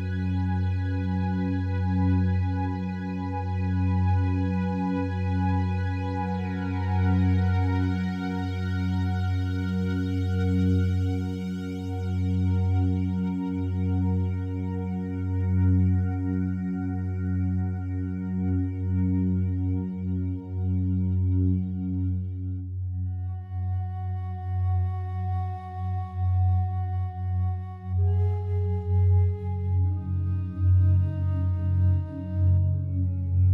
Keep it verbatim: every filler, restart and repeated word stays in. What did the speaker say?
(no speech)